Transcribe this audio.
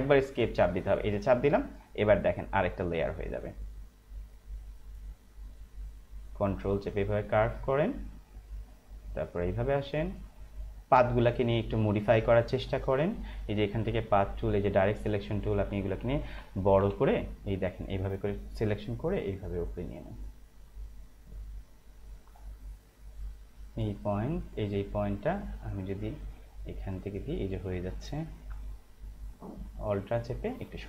একবার এস্কেপ চাপ দিতে হবে, এই যে চাপ দিলাম, এবার দেখেন আরেকটা লেয়ার হয়ে যাবে। কন্ট্রোল চেপে এইভাবে কার্ভ করেন, তারপর এইভাবে আসেন, পাথগুলোকে নিয়ে একটু মডিফাই করার চেষ্টা করেন। এই যে এখান থেকে পাথ টুল, এই যে ডাইরেক্ট সিলেকশন টুল, আপনি এগুলোকে নিয়ে বড় করে এই দেখেন এইভাবে করে সিলেকশন করে এইভাবে উপরে নিয়ে নেন। এই পয়েন্ট, এই যে এই পয়েন্টটা আমি যদি এখান থেকে দিই, এই যে হয়ে যাচ্ছে, অল্ট্রা চেপে একটু